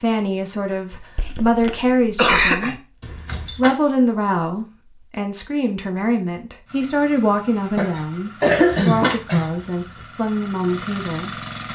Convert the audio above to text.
Fanny, a sort of Mother Carey's chicken, revelled in the row and screamed her merriment. He started walking up and down, tore off his clothes and flung them on the table.